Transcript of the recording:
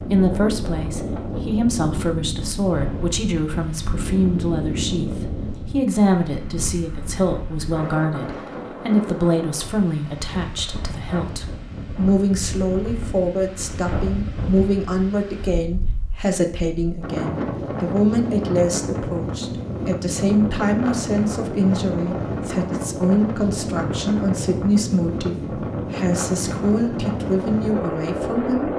In the first place, he himself furbished a sword, which he drew from his perfumed leather sheath. He examined it to see if its hilt was well guarded, and if the blade was firmly attached to the hilt. Moving slowly forward, stopping, moving onward again, hesitating again, the woman at last approached. At the same time, her sense of injury set its own construction on Sidney's motive. Has his cruelty driven you away from him?